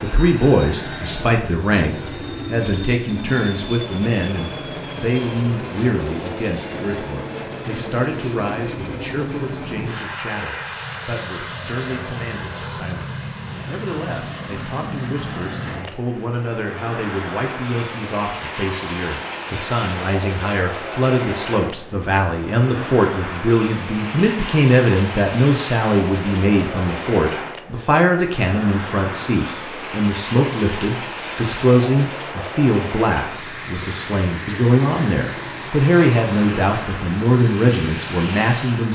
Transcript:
The three boys, despite their rank, had been taking turns with the men, and they leaned wearily against the earthwork. They started to rise with a cheerful exchange of chatter, but were sternly commanded to silence. Nevertheless, they talked in whispers and told one another how they would wipe the Yankees off the face of the earth. The sun, rising higher, flooded the slopes, the valley, and the fort with brilliant beams. When it became evident that no sally would be made from the fort, the fire of the cannon in front ceased, and the smoke lifted, disclosing a field black with the slain. What was going on there? But Harry had no doubt that the Northern regiments were massing themselves